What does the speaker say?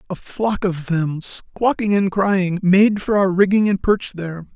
a flock of them, squawking and crying, made for our rigging and perch there.